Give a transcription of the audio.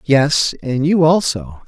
Yes, and you also.